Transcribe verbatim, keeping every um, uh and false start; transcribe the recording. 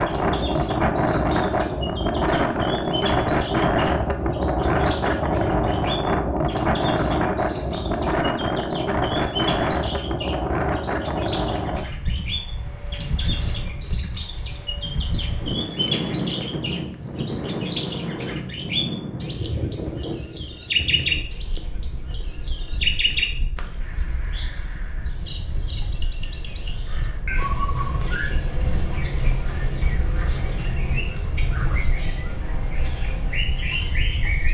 (no speech)